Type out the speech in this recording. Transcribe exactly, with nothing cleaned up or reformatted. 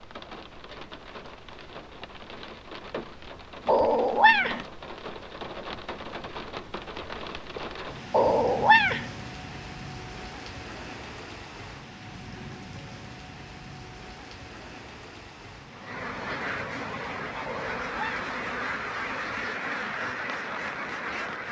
(no speech)